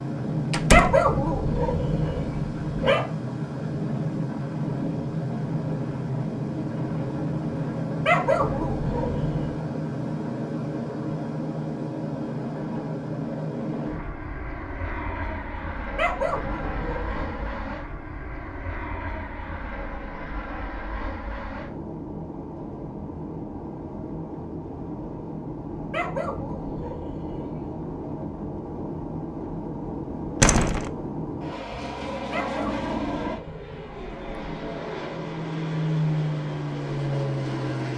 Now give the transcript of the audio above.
(no speech)